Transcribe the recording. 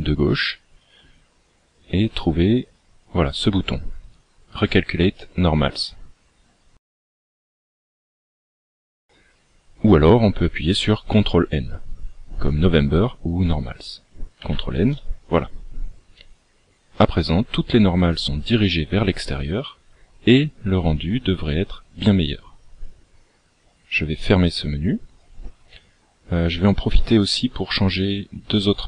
de gauche et trouver, voilà, ce bouton, Recalculate Normals. Ou alors on peut appuyer sur CTRL-N, comme November ou Normals. CTRL-N, voilà. À présent, toutes les normales sont dirigées vers l'extérieur, et le rendu devrait être bien meilleur. Je vais fermer ce menu. Je vais en profiter aussi pour changer deux autres